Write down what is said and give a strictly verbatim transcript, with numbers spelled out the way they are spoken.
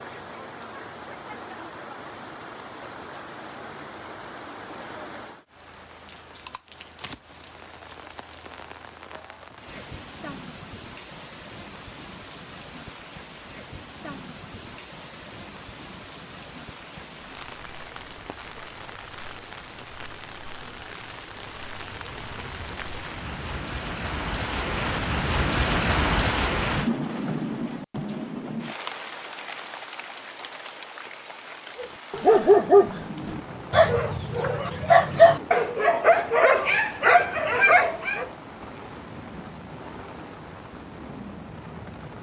(no speech)